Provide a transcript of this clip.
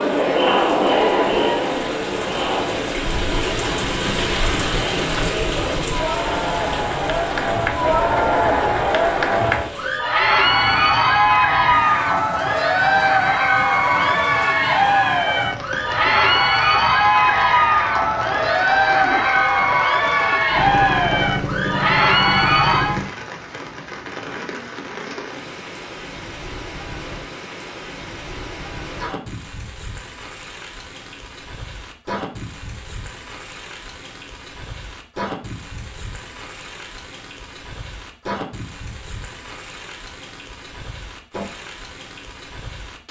(no speech)